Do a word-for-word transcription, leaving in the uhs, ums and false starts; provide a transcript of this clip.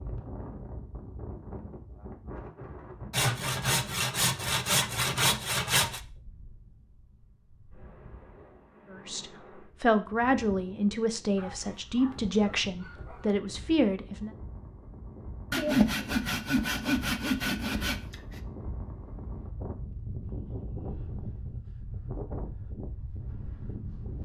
Fell gradually into a state of such deep dejection that it was feared, if not